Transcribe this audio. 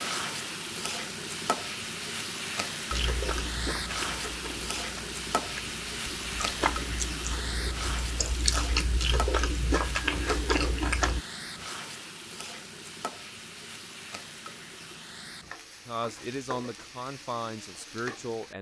Because it is on the confines of spiritual and